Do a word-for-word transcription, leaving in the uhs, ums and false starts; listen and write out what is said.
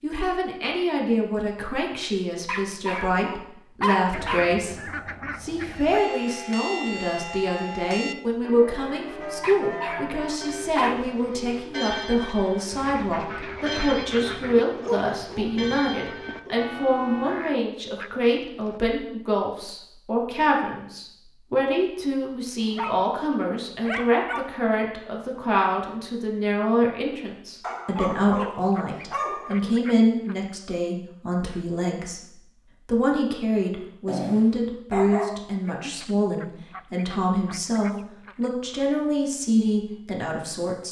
You haven't any idea what a crank she is, Mister Bright, laughed Grace. She fairly snarled at us the other day when we were coming from school because she said we were taking up the whole sidewalk. The coaches will thus be united and form one range of great open gulfs or caverns, ready to receive all comers and direct the current of the crowd into the narrower entrance. I'd been out all night and came in next day on three legs. The one he carried was wounded, bruised, and much swollen, and Tom himself looked generally seedy and out of sorts.